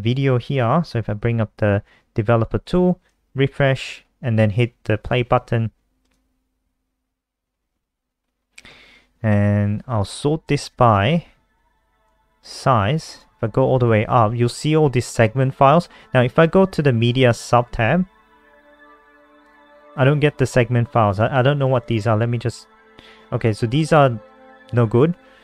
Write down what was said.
video here. So if I bring up the developer tool, refresh, and then hit the play button, and I'll sort this by size. If I go all the way up, you'll see all these segment files. Now if I go to the media sub tab, I don't get the segment files. I don't know what these are. Let me just... Okay, so these are no good.